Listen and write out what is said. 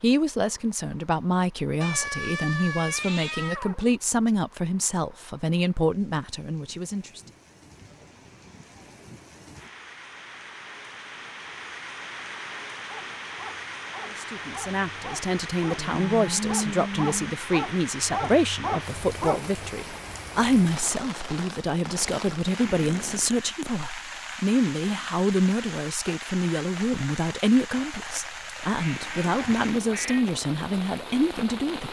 He was less concerned about my curiosity than he was for making a complete summing up for himself of any important matter in which he was interested. Students and actors to entertain the town roysters who dropped in to see the free and easy celebration of the football victory. I myself believe that I have discovered what everybody else is searching for, namely how the murderer escaped from the Yellow Room without any accomplice, and without Mademoiselle Stangerson having had anything to do with it.